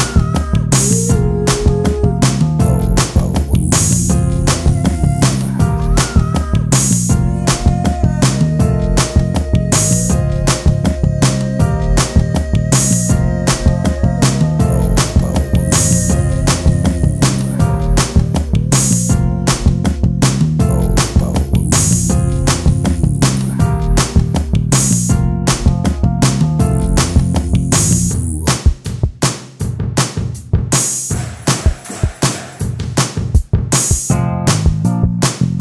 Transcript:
(no speech)